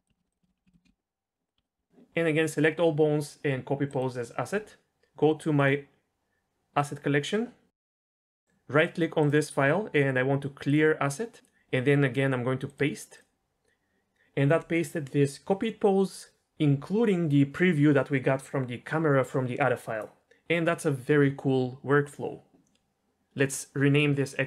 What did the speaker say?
And again, select all bones and copy pose as asset. Go to my asset collection, right click on this file, and I want to clear asset. And then again, I'm going to paste. And that pasted this copied pose, including the preview that we got from the camera from the other file. And that's a very cool workflow. Let's rename this